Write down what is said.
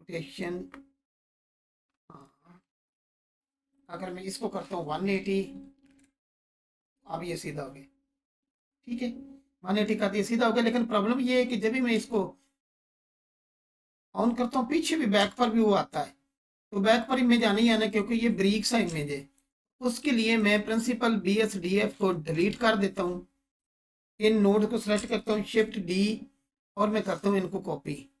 Rotation अगर मैं इसको करता हूँ 180, अब ये सीधा हो गया, ठीक है 180 का ये सीधा हो गया। लेकिन प्रॉब्लम ये है कि जब भी मैं इसको ऑन करता हूँ पीछे भी बैक पर भी वो आता है, तो बैक पर इमेज आना ही आना क्योंकि ये ब्रीक सा इमेज है। उसके लिए मैं प्रिंसिपल BSDF को डिलीट कर देता हूँ, इन नोड को सेलेक्ट करता हूँ, शिफ्ट D और मैं करता हूँ इनको कॉपी।